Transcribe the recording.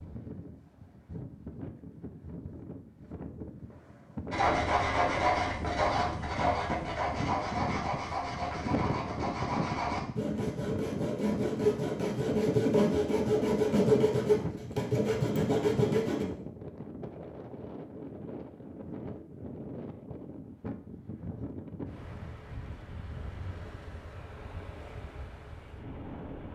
(no speech)